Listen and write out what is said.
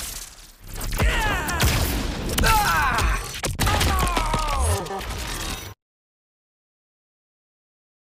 (no speech)